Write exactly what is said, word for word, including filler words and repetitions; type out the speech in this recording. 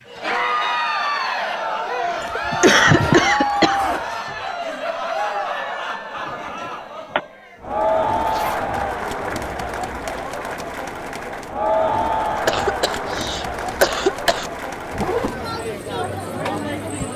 (no speech)